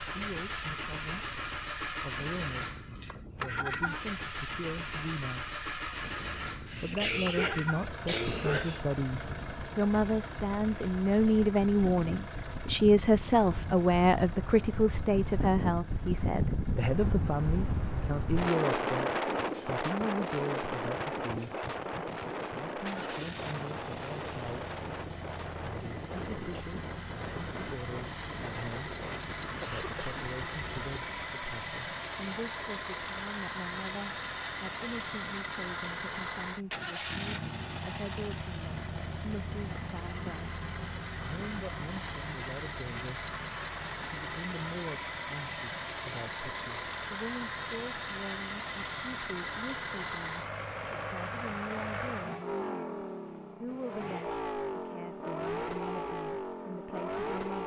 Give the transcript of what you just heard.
E aí, but that letter did not set the studies. Your mother stands in no need of any warning. She is herself aware of the critical state of her health, he said. The head of the family, Count Ilya Rostov, continually goes about the sea, and this was the time that my mother had innocently chosen to consent to receive as her daughter, Mrs. Van Dyke. Knowing that one son was out of danger, she became the more anxious about Petya. The woman's first warning of people newspapers started a new idea. Who will be left to care for and love you in the place of your mother?